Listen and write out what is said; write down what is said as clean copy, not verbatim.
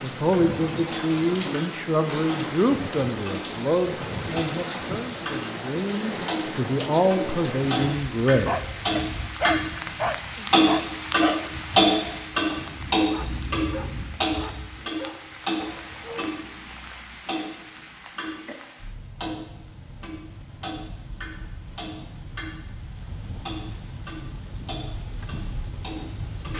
The foliage of the trees and shrubbery drooped under its load and had turned from green to the all-pervading gray.